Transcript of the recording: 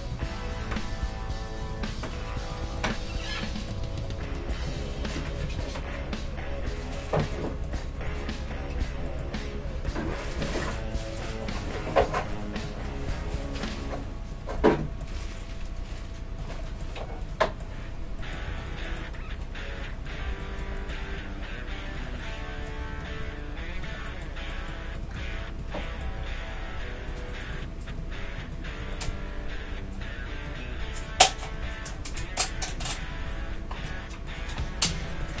(no speech)